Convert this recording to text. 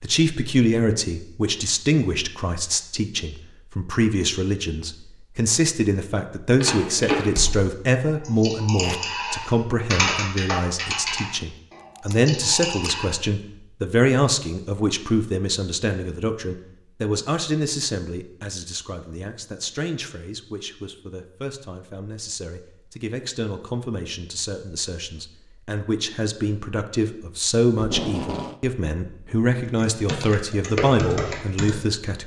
The chief peculiarity which distinguished Christ's teaching from previous religions consisted in the fact that those who accepted it strove ever more and more to comprehend and realize its teaching. And then, to settle this question, the very asking of which proved their misunderstanding of the doctrine, there was uttered in this assembly, as is described in the Acts, that strange phrase which was for the first time found necessary to give external confirmation to certain assertions, and which has been productive of so much evil of men who recognized the authority of the Bible and Luther's category.